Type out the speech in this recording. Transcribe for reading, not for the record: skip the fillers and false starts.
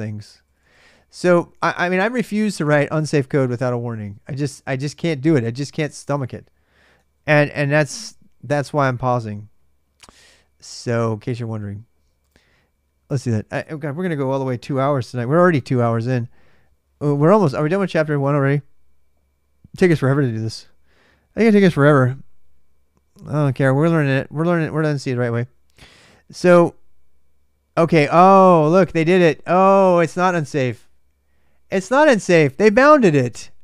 things. So I mean, I refuse to write unsafe code without a warning. I just can't do it. I just can't stomach it. And that's why I'm pausing. So in case you're wondering, let's see that. Oh God, we're going to go all the way 2 hours tonight. We're already 2 hours in. Are we done with chapter 1 already? Take us forever to do this. I think it'll take us forever. I don't care. We're learning it. We're learning to see it the right way. So, okay. Oh, look, they did it. Oh, it's not unsafe. It's not unsafe. They bounded it.